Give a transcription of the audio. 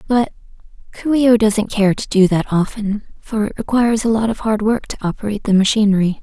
But Kuio doesn't care to do that often, for it requires a lot of hard work to operate the machinery.